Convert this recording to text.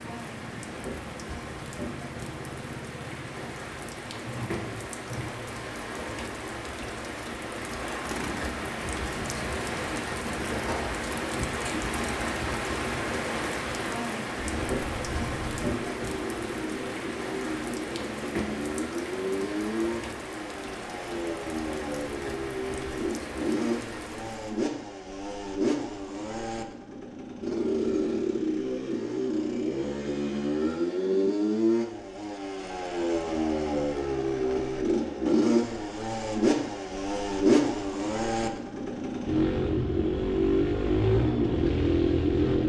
(no speech)